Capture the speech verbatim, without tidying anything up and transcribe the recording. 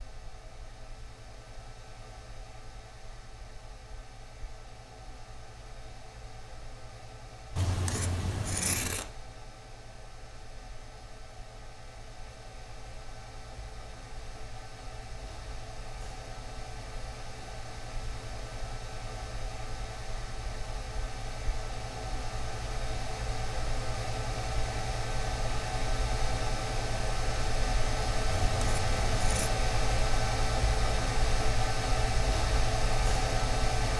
(no speech)